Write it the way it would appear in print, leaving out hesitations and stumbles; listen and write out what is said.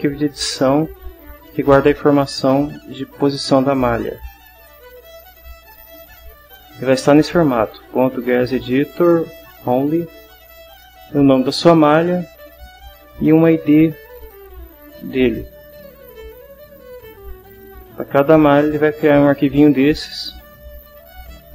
arquivo de edição que guarda a informação de posição da malha. E vai estar nesse formato, .gasEditor only, o nome da sua malha e um ID dele. Para cada malha ele vai criar um arquivinho desses